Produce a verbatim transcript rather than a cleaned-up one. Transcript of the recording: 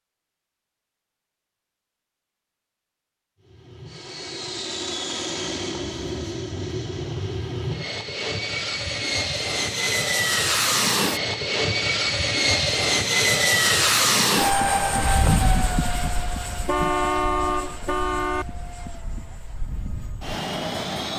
(no speech)